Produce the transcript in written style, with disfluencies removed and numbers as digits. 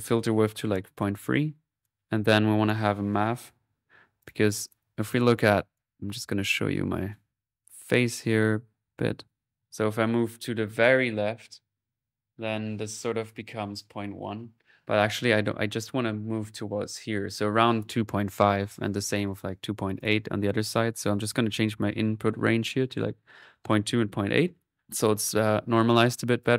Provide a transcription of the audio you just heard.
filter width to like 0.3. And then we want to have a math, because if we look at, I'm just going to show you my face here a bit. So if I move to the very left, then this sort of becomes 0.1. But actually, I just want to move towards here. So around 2.5, and the same with like 2.8 on the other side. So I'm just going to change my input range here to like 0.2 and 0.8. So it's normalized a bit better.